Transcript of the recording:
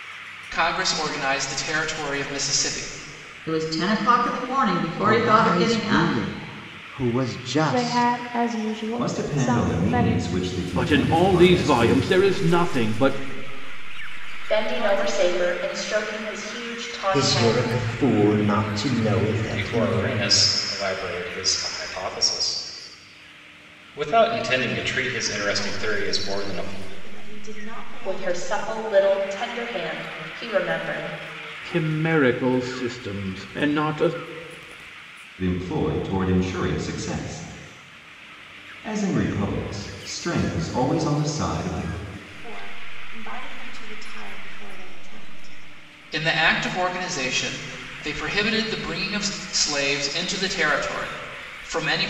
Congress organized the territory of Mississippi. It was 10 o'clock in the morning before he thought of getting up. Who was just. They had, as usual, must depend on the meanings which the. But in all these volumes, there is nothing but. Bending over Saber and stroking his huge tawny head. Is York a fool not to know that? Euphorion has elaborated his hypothesis. Without intending to treat his interesting theory as more than a. With her supple little tender hand, he remembered. Chimerical systems, and not a. Employed toward ensuring success. As in republics, strength is always on the side of the. In the act of organization, they prohibited the bringing of slaves into the territory from any